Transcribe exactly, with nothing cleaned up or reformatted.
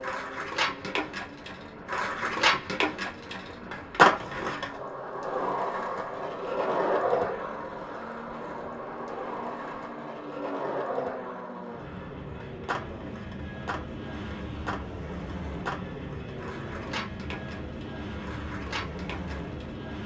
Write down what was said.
(no speech)